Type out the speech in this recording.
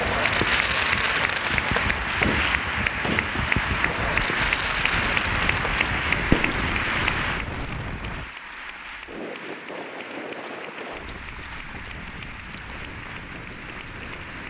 (no speech)